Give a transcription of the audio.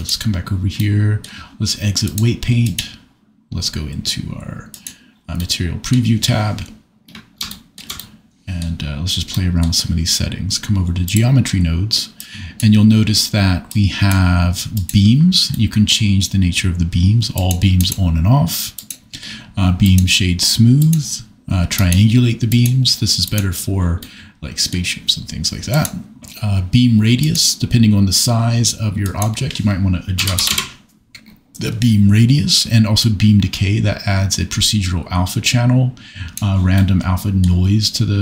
Let's come back over here. Let's exit weight paint. Let's go into our material preview tab. And let's just play around with some of these settings. Come over to geometry nodes, and you'll notice that we have beams. You can change the nature of the beams, all beams on and off. Beam shade smooth, triangulate the beams. This is better for like spaceships and things like that. Beam radius, depending on the size of your object, you might want to adjust the beam radius, and also beam decay that adds a procedural alpha channel, random alpha noise to the